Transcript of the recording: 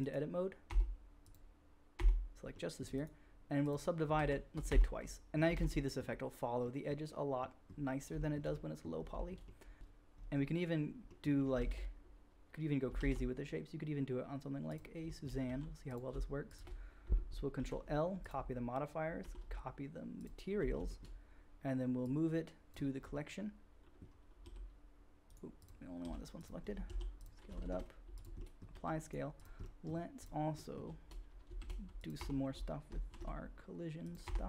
into edit mode, select just the sphere, and we'll subdivide it, let's say twice. And now you can see this effect will follow the edges a lot nicer than it does when it's low poly. And we can even do like, could even go crazy with the shapes. You could even do it on something like a Suzanne. We'll see how well this works. So we'll Control L, copy the modifiers, copy the materials, and then we'll move it to the collection. Ooh, we only want this one selected. Scale it up, apply scale. Let's also do some more stuff with our collision stuff.